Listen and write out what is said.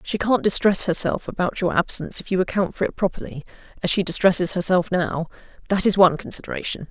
She can't distress herself about your absence if you account for it properly, as she distresses herself now. That is one consideration.